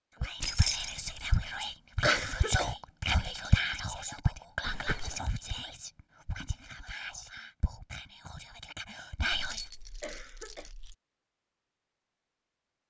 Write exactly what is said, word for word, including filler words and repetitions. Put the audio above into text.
(no speech)